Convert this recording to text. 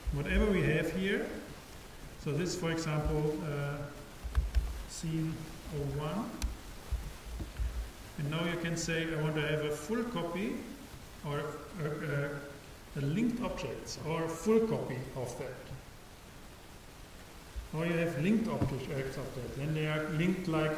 whatever we have here. So this, for example, scene 01. And now you can say I want to have a full copy or the linked objects or full copy of that. Or you have linked objects of that. Then they are linked like